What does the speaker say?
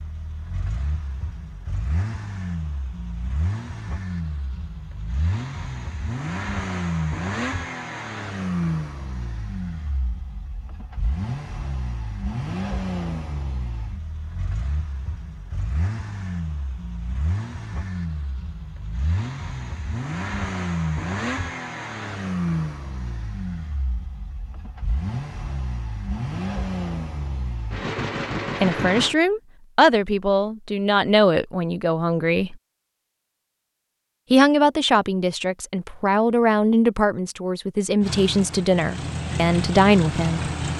In a furnished room, other people do not know it when you go hungry. He hung about the shopping districts and prowled around in department stores with his invitations to dinner and to dine with him.